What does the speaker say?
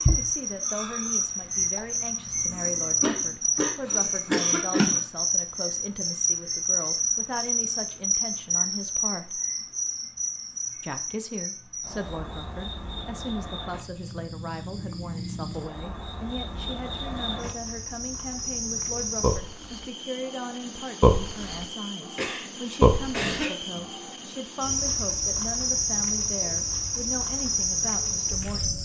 She could see that though her niece might be very anxious to marry Lord Rufford might indulge himself in a close intimacy with the girl without any such intention on his part. "Jack is here," said Lord Rufford, as soon as the fuss of his late arrival had worn itself away. And yet she had to remember that her coming campaign with Lord Rufford must be carried on in part beneath her aunt's eyes. When she had come to Mistletoe, she had fondly hoped that none of the family there would know anything about Mr. Morton.